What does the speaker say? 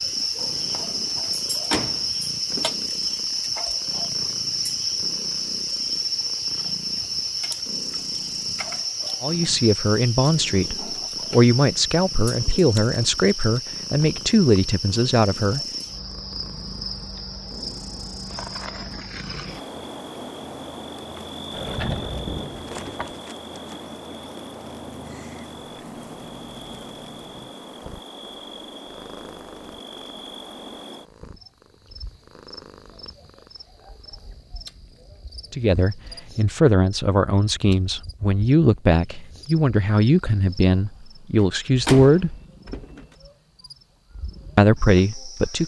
All you see of her in Bond Street. Or you might scalp her and peel her and scrape her and make 2 Lady Tippenses out of her. Together, in furtherance of our own schemes. When you look back, you wonder how you can have been, you'll excuse the word, rather pretty, but too